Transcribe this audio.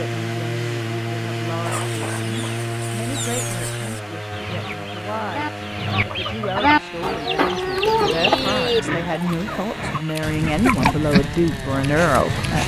Many great merchants wished to get rid of the wives, but the two eldest stole their crimes. They had no thoughts of marrying anyone below a duke or an earl.